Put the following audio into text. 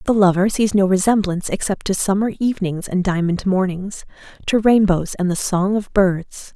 The lover sees no resemblance except to summer evenings and diamond mornings, to rainbows and the song of birds.